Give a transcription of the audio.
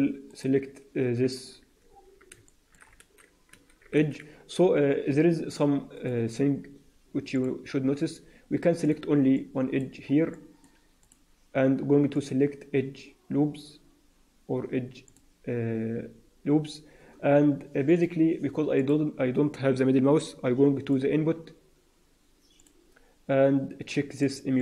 select this edge. So there is some thing which you should notice. We can select only one edge here, and going to select edge loops or edge loops, and basically because I don't have the middle mouse, I'm going to the input and check this